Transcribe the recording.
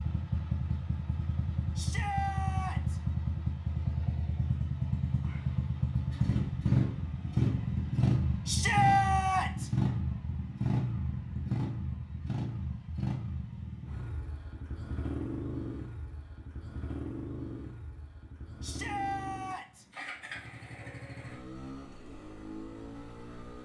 (no speech)